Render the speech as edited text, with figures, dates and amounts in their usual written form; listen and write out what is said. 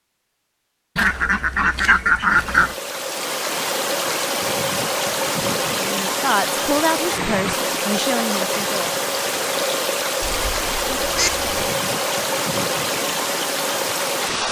Scott pulled out his purse and showing him some gold.